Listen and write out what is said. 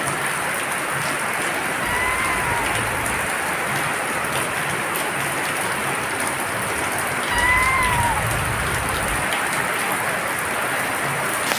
(no speech)